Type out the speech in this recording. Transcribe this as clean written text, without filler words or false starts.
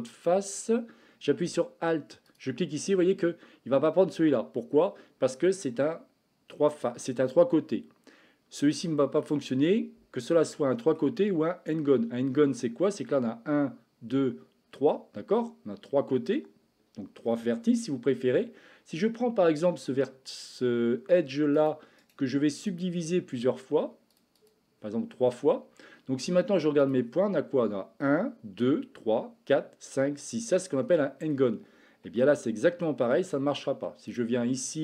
face, j'appuie sur Alt, je clique ici, vous voyez qu'il ne va pas prendre celui-là. Pourquoi? Parce que c'est un 3 côtés. Celui-ci ne va pas fonctionner, que cela soit un 3 côtés ou un n-gon. Un n-gon, c'est quoi? C'est que là, on a 1, 2, 3, d'accord? On a 3 côtés, donc 3 vertices si vous préférez. Si je prends par exemple ce edge-là, que je vais subdiviser plusieurs fois, par exemple 3 fois, donc si maintenant je regarde mes points, on a quoi? On a 1, 2, 3, 4, 5, 6. Ça, c'est ce qu'on appelle un n-gon. Et bien là, c'est exactement pareil, ça ne marchera pas. Si je viens ici,